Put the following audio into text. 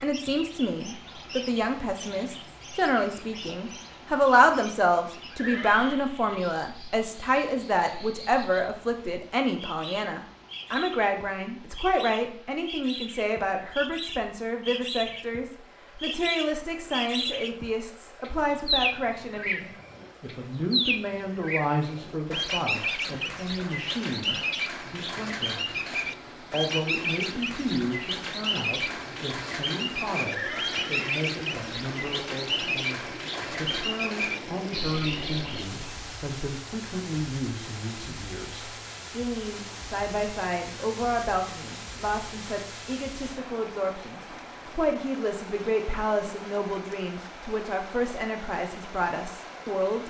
And it seems to me that the young pessimists, generally speaking, have allowed themselves to be bound in a formula as tight as that which ever afflicted any Pollyanna. I'm a Gradgrind. It's quite right. Anything you can say about Herbert Spencer, vivisectors, materialistic science atheists applies without correction to me. If a new demand arises for the product of any machine, disrupt it. Although it may continue to turn out the same product as measured by number of components. The term unearned thinking has been frequently used in recent years. We lean side by side over our balcony, lost in such egotistical absorption, quite heedless of the great palace of noble dreams to which our first enterprise has brought us. The world